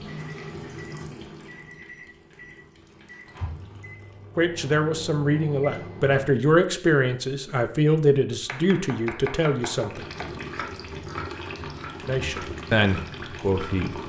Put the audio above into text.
which there was some reading aloud. But after your experiences, I feel that it is due to you to tell you something. Nation. Then, quoth he,